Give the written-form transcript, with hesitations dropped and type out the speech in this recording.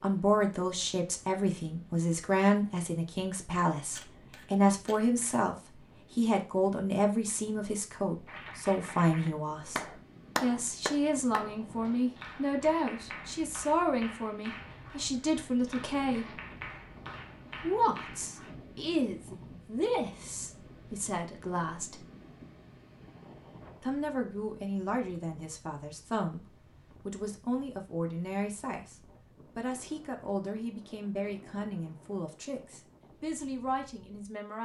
On board those ships everything was as grand as in a king's palace, and as for himself, he had gold on every seam of his coat, so fine he was. Yes, she is longing for me, no doubt. She is sorrowing for me, as she did for little Kay. What is this? He said at last. Tom never grew any larger than his father's thumb, which was only of ordinary size. But as he got older, he became very cunning and full of tricks, busily writing in his memoranda